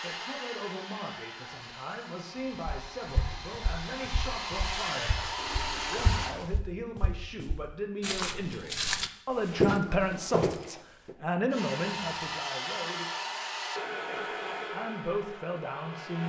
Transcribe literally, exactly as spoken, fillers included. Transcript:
The tunnel over Margate for some time was seen by several people, and many shots were fired. One ball hit the heel of my shoe, but did me no injury. Solid transparent substance, and in a moment, much as I rode, and both fell down seemingly